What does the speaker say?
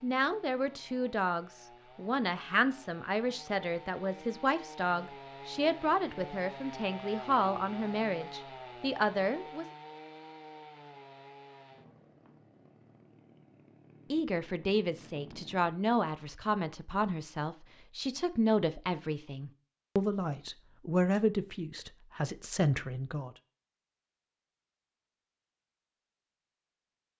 Now there were 2 dogs, one a handsome Irish setter that was his wife's dog. She had brought it with her from Tangley Hall on her marriage. The other was eager for David's sake to draw no adverse comment upon herself. She took note of everything. All the light, wherever diffused, has its centre in God.